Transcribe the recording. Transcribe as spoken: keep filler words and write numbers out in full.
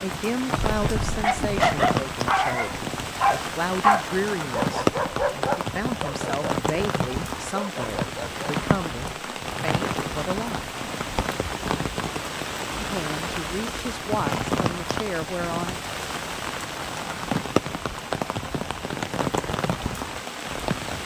A dim cloud of sensation taking shape, a cloudy dreariness, and he found himself vaguely somewhere, recumbent, faint but alive. He began to reach his watch from the chair whereon